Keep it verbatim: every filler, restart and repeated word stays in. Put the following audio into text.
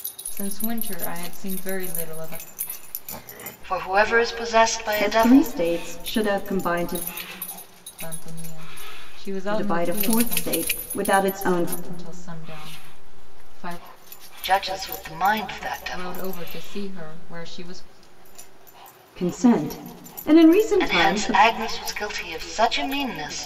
Since winter I had seen very little of it. For whoever is possessed by a devil... Three states should have combined to... She was out to divide a fourth state without its own... Until sundown. Five judges with the mind of that devil. Rode over to see her where she was... Consent. And in recent and times... And hence Agnes was guilty of such a meanness